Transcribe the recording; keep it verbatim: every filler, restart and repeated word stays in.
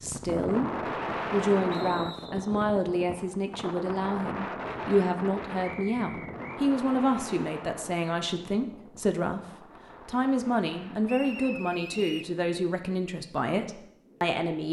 "Still," rejoined Ralph, as mildly as his nature would allow him, "you have not heard me out." "He was one of us who made that saying, I should think," said Ralph. "Time is money, and very good money too, to those who reckon interest by it." "My enemy